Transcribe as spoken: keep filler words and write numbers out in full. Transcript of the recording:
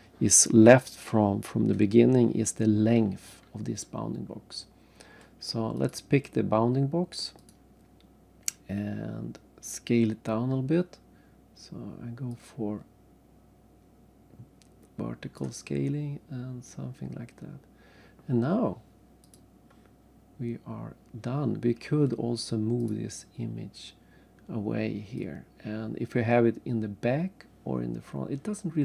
is left from from the beginning is the length of this bounding box. So let's pick the bounding box and scale it down a little bit. So I go for vertical scaling and something like that. And now we are done. We could also move this image away here, and if we have it in the back or in the front, it doesn't really